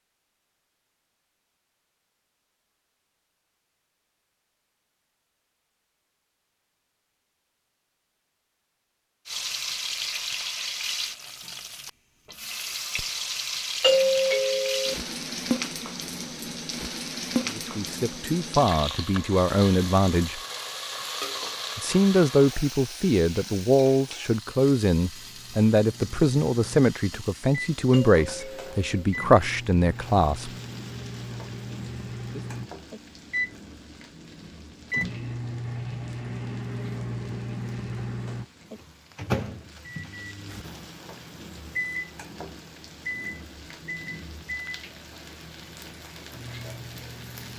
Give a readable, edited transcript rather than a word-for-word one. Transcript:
We slipped too far to be to our own advantage. It seemed as though people feared that the walls should close in, and that if the prison or the cemetery took a fancy to embrace, they should be crushed in their clasp.